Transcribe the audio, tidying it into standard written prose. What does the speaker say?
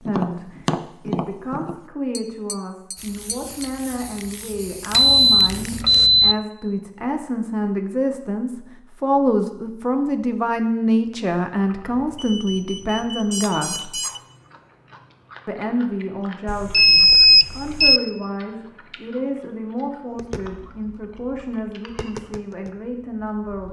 And it becomes clear to us in what manner and way our mind, as to its essence and existence, follows from the divine nature and constantly depends on God. The envy or jealousy, contrariwise, it is the more fostered in proportion as we conceive a greater number of